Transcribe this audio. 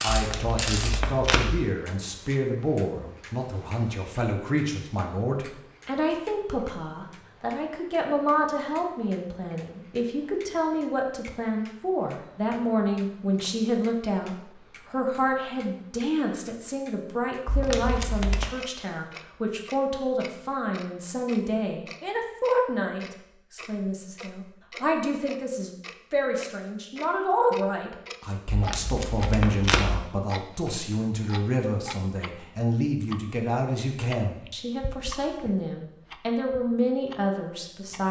I taught you to stalk the deer and spear the boar, not to hunt your fellow creatures, my lord. And I think, Papa, that I could get Mamma to help me in planning, if you could tell me what to plan for. That morning, when she had looked out, her heart had danced at seeing the bright clear lights on the church tower, which foretold a fine and sunny day. "In a fortnight!" exclaimed Mrs. Hale. "I do think this is very strange, not at all right." "I cannot stop for vengeance now, but I'll toss you into the river some day and leave you to get out as you can." She had forsaken them, and there were many others besides.